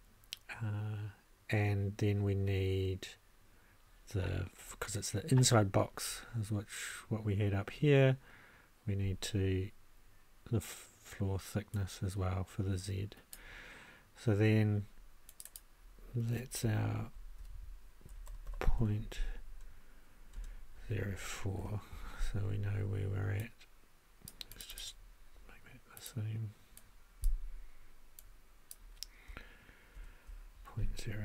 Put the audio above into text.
and then we need because it's the inside box is what we had up here, we need the floor thickness as well for the Z. So then that's our 0.04, so we know where we're at. Let's just make that the same. 0.0